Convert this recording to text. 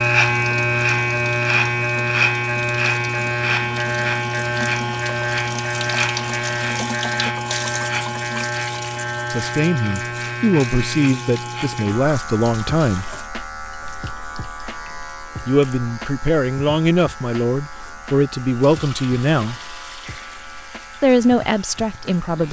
Sustain him, you will perceive that this may last a long time. You have been preparing long enough, my lord, for it to be welcome to you now. There is no abstract improbability